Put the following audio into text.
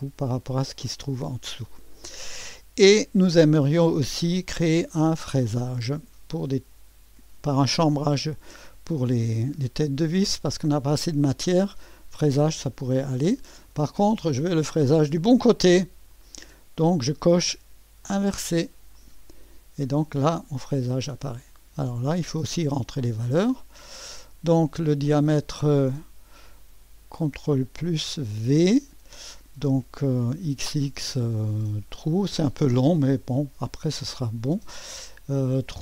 par rapport à ce qui se trouve en dessous. Et nous aimerions aussi créer un fraisage par un chambrage pour les têtes de vis, parce qu'on n'a pas assez de matière. Fraisage, ça pourrait aller. Par contre, je veux le fraisage du bon côté. Donc je coche inversé. Et donc là, mon fraisage apparaît. Alors là, il faut aussi rentrer les valeurs. Donc le diamètre, CTRL plus V. Donc XX trou, c'est un peu long, mais bon, après ce sera bon.